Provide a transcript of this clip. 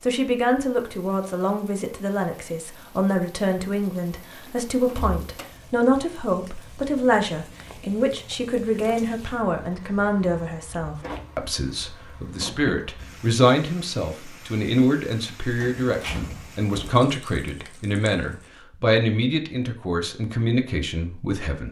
So she began to look towards a long visit to the Lennoxes on their return to England as to a point, no not of hope, but of leisure, in which she could regain her power and command over herself. Absence of the spirit, resigned himself to an inward and superior direction, and was consecrated in a manner by an immediate intercourse and communication with heaven.